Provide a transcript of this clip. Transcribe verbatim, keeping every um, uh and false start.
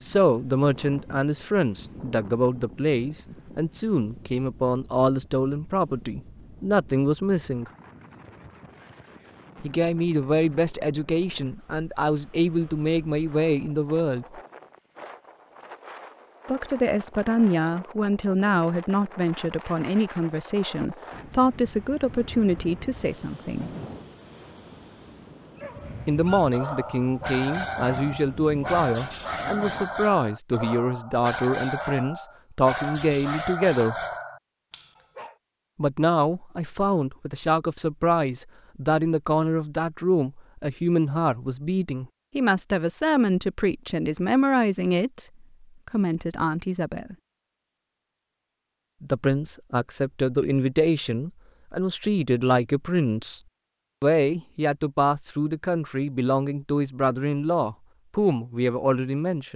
So the merchant and his friends dug about the place and soon came upon all the stolen property. Nothing was missing. He gave me the very best education and I was able to make my way in the world. Doctor de Espadaña, who until now had not ventured upon any conversation, thought this a good opportunity to say something. In the morning, the king came, as usual, to inquire, and was surprised to hear his daughter and the prince talking gaily together. But now I found, with a shock of surprise, that in the corner of that room a human heart was beating. "He must have a sermon to preach and is memorizing it," commented Aunt Isabel. The prince accepted the invitation and was treated like a prince. Way he had to pass through the country belonging to his brother-in-law, whom we have already mentioned.